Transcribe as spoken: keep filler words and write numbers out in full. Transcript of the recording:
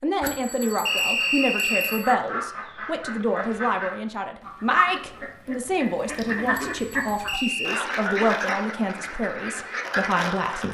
And then Anthony Rockwell, who never cared for bells, went to the door of his library and shouted, "Mike!" in the same voice that had once chipped off pieces of the welcome on the Kansas prairies behind glass.